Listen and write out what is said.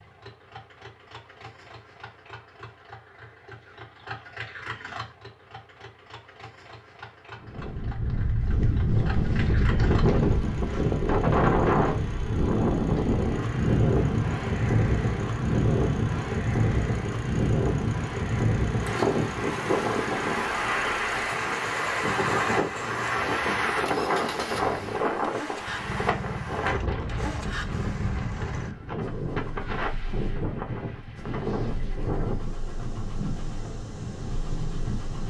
(no speech)